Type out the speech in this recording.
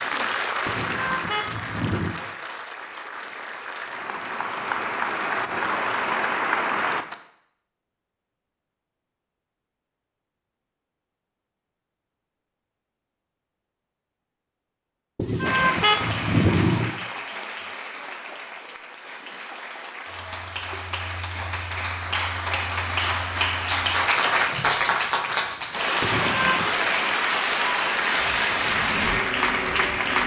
(no speech)